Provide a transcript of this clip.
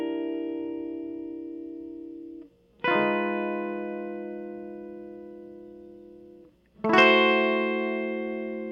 (no speech)